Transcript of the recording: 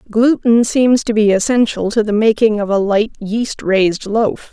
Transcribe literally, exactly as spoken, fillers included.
Gluten seems to be essential to the making of a light yeast-raised loaf.